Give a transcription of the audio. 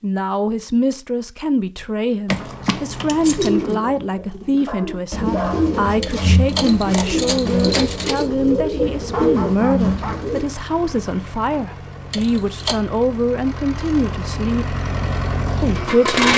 Now his mistress can betray him, his friend can glide like a thief into his hut. I could shake him by the shoulder and tell him that he is being murdered, that his house is on fire. He would turn over and continue to sleep. Think quickly,